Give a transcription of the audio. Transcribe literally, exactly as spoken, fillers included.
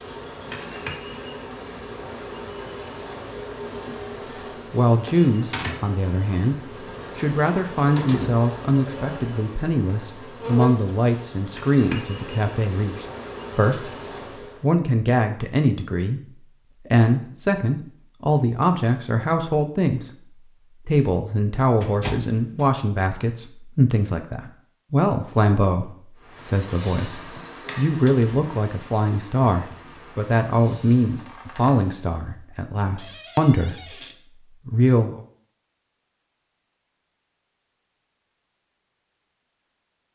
While Jews, on the other hand, should rather find themselves unexpectedly penniless among the lights and screens of the Café Riche. First, one can gag to any degree, and second, all the objects are household things. Tables and towel horses and washing baskets and things like that. "Well, Flambeau," says the voice, "you really look like a flying star, but that always means a falling star at last. Wonder. Real